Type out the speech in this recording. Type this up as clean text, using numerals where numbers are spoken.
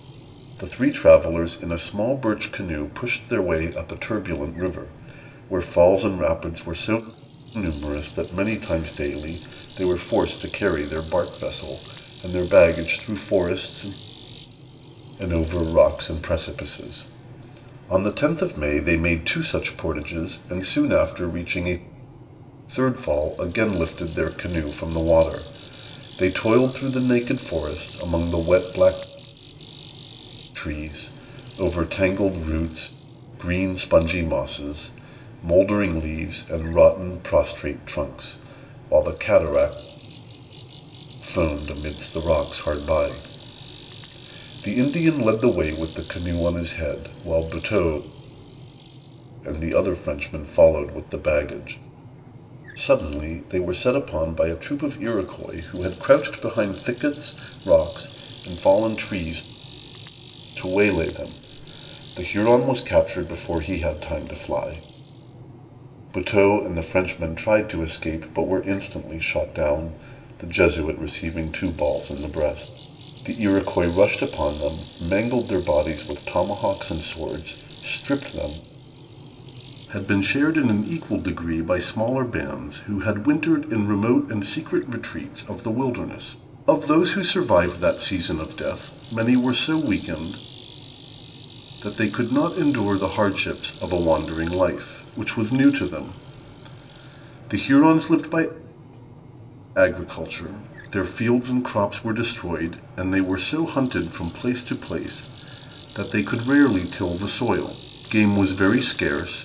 The three travelers in a small birch canoe pushed their way up a turbulent river, where falls and rapids were so numerous that many times daily they were forced to carry their bark vessel and their baggage through forests and over rocks and precipices. On the 10th of May they made 2 such portages, and soon after, reaching a 3rd fall, again lifted their canoe from the water. They toiled through the naked forest, among the wet black trees, over tangled roots, green spongy mosses, moldering leaves, and rotten prostrate trunks, while the cataract foamed amidst the rocks hard by. The Indian led the way with the canoe on his head, while Buteau and the other Frenchmen followed with the baggage. Suddenly they were set upon by a troop of Iroquois who had crouched behind thickets, rocks, and fallen trees to waylay them. The Huron was captured before he had time to fly. Buteau and the Frenchmen tried to escape, but were instantly shot down, the Jesuit receiving 2 balls in the breast. The Iroquois rushed upon them, mangled their bodies with tomahawks and swords, stripped them, had been shared in an equal degree by smaller bands who had wintered in remote and secret retreats of the wilderness. Of those who survived that season of death, many were so weakened that they could not endure the hardships of a wandering life, which was new to them. The Hurons lived by agriculture. Their fields and crops were destroyed, and they were so hunted from place to place that they could rarely till the soil. Game was very scarce,